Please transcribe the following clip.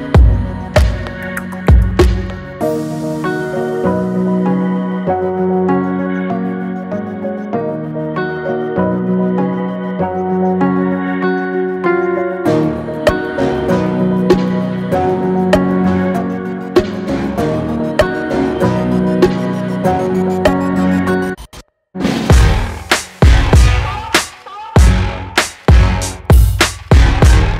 (no speech)